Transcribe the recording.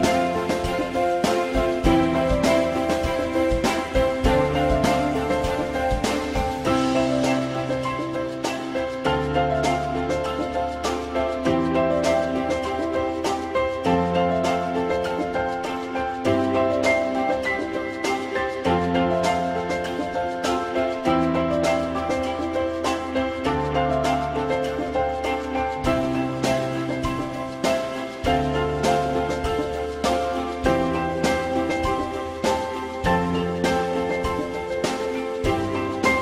(no speech)